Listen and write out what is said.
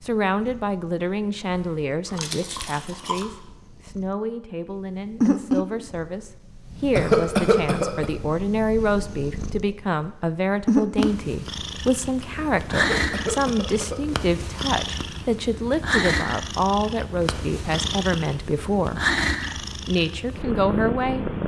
Surrounded by glittering chandeliers and rich tapestries, snowy table linen and silver service, here was the chance for the ordinary roast beef to become a veritable dainty with some character, some distinctive touch that should lift it above all that roast beef has ever meant before. Nature can go her way,